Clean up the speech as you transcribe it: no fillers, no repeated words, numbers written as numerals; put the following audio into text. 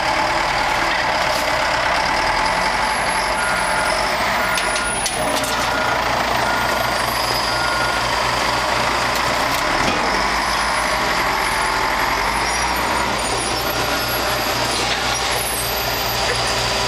(no speech)